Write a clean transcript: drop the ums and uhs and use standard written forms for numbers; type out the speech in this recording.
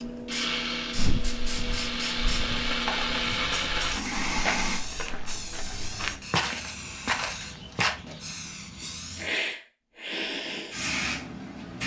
(no speech)